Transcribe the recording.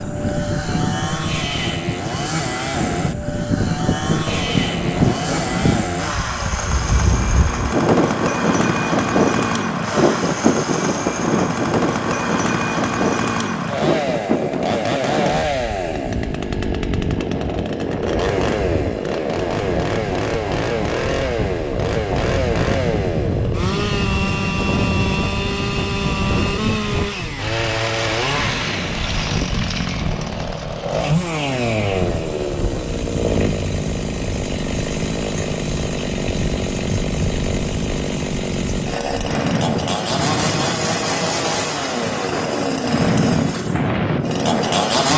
(no speech)